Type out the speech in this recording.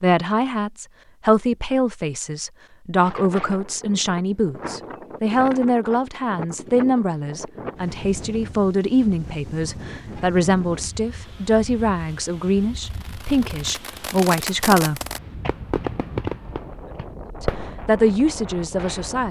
They had high hats, healthy pale faces, dark overcoats, and shiny boots. They held in their gloved hands thin umbrellas and hastily folded evening papers that resembled stiff, dirty rags of greenish, pinkish, or whitish color. That the usages of a society